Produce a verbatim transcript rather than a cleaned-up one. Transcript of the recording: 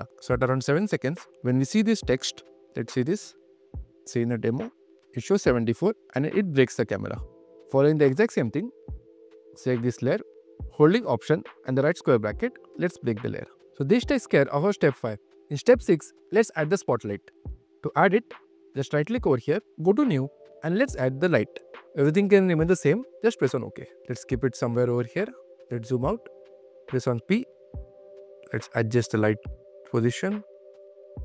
So at around seven seconds, when we see this text, let's see this, see in a demo, it shows seventy-four and it breaks the camera. Following the exact same thing, select this layer, holding option and the right square bracket, let's break the layer. So this takes care of our step five. In step six, let's add the spotlight. To add it, just right click over here, go to new and let's add the light. Everything can remain the same, just press on OK. Let's keep it somewhere over here. Let's zoom out, press on P. Let's adjust the light position.